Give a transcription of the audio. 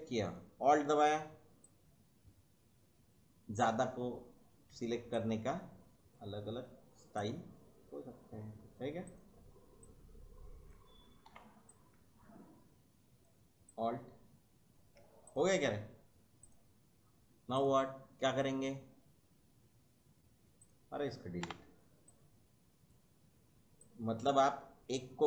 किया, ऑल्ट दबाया, ज़्यादा को सिलेक्ट करने का अलग अलग स्टाइल हो सकते हैं, ठीक है। ऑल्ट हो गया क्या रे? नाउ व्हाट, क्या करेंगे? अरे इसका डिलीट, मतलब आप एक को